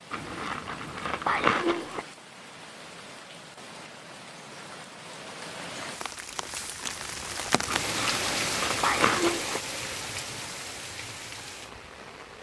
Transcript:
(no speech)